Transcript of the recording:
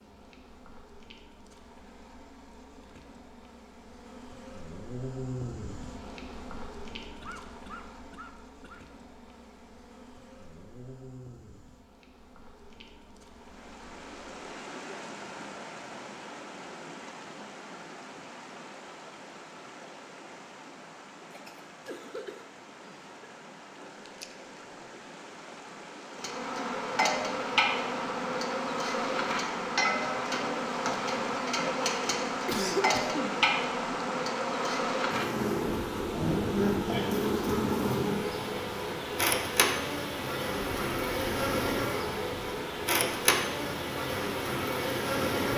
(no speech)